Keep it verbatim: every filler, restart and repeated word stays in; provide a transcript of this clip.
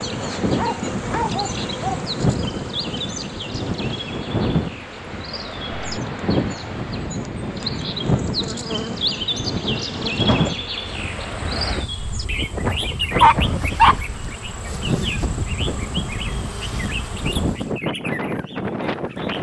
(no speech)